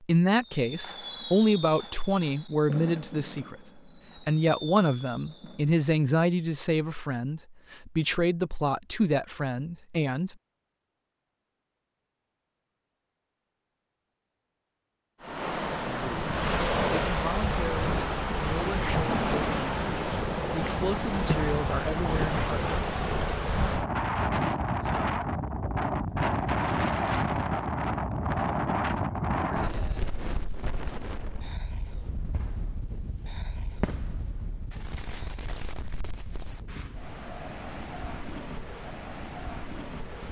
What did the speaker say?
In that case, only about 20 were admitted to the secret, and yet one of them, in his anxiety to save a friend, betrayed the plot to that friend, and, involuntarily stopped lower shoulder and speech. The explosive materials are everywhere in Parsons.